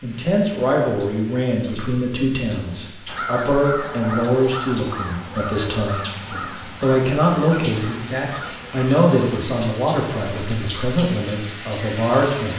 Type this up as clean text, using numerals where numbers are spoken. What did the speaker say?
Intense rivalry ran between the two towns, Upper and Lower Steilacoom, at this time, though I cannot locate it exactly. I know that it was on the waterfront within the present limits of the large and